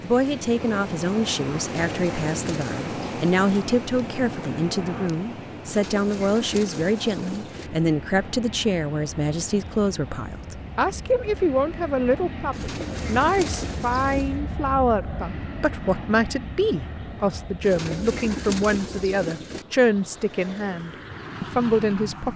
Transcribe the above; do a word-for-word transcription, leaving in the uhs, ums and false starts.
The boy had taken off his own shoes after he passed the guard, and now he tiptoed carefully into the room, set down the royal shoes very gently, and then crept to the chair where His Majesty's clothes were piled. Ask him if he won't have a little puppet. Nice, fine flower puppet. But what might it be? Asked the German, looking from one to the other, churn stick in hand. He fumbled in his pocket